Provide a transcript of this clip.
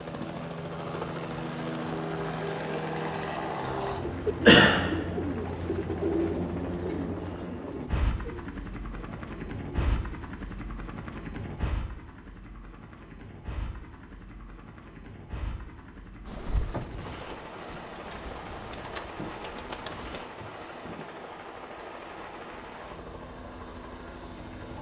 (no speech)